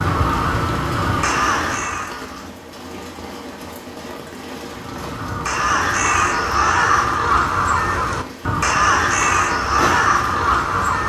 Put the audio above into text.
(no speech)